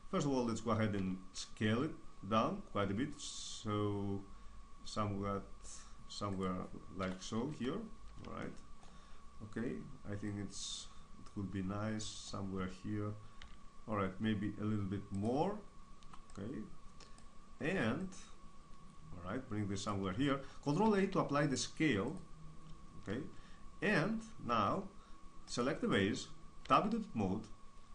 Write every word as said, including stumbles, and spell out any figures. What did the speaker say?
First of all, let's go ahead and scale it down quite a bit, so somewhat somewhere like so here. All right. Okay, I think it's it would be nice somewhere here. All right, maybe a little bit more. Okay, and all right, bring this somewhere here. Control A to apply the scale. Okay, and now select the base, tab edit mode,